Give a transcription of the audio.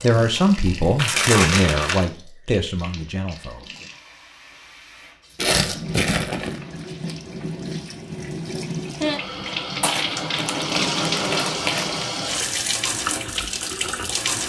There are some people, here and there, like this among the gentlefolk.